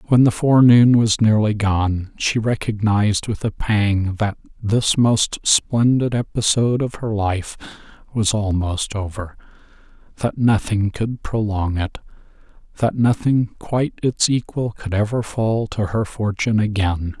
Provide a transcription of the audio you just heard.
When the forenoon was nearly gone, she recognized with a pang that this most splendid episode of her life was almost over, that nothing could prolong it, that nothing quite its equal could ever fall to her fortune again.